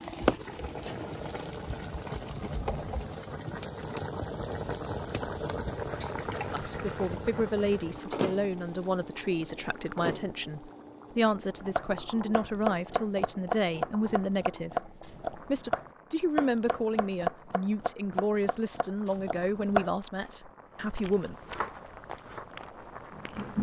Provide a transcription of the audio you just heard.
Before the figure of a lady sitting alone under one of the trees attracted my attention. The answer to this question did not arrive till late in the day, and was in the negative. "Mr. do you remember calling me a newt inglorious Liston long ago when we last met? Happy woman."